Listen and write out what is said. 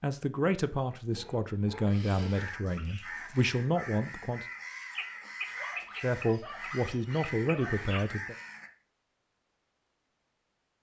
As the greater part of this squadron is going down the Mediterranean, we shall not want the quantity. Therefore, what is not already prepared is